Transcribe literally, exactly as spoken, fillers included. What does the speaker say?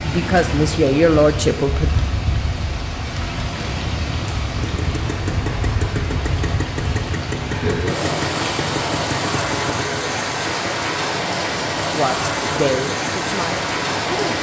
Because, monsieur, your lordship will put... What day? It's my...